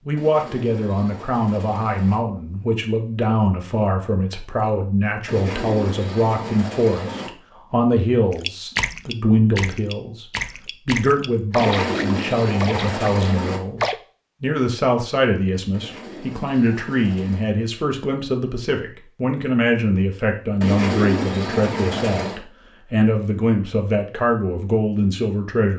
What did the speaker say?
We walked together on the crown of a high mountain, which looked down afar from its proud natural towers of rock and forest, on the hills, the dwindled hills, begirt with bowers and shouting with 1,000 rills. Near the south side of the isthmus, he climbed a tree and had his first glimpse of the Pacific. One can imagine the effect on young Drake of the treacherous act, and of the glimpse of that cargo of gold and silver treasure.